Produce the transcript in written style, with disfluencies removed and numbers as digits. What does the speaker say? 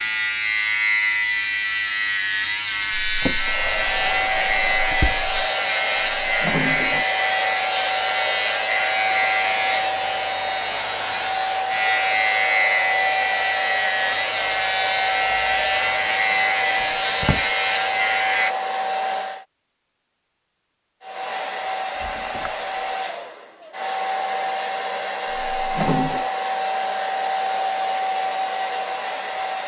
(no speech)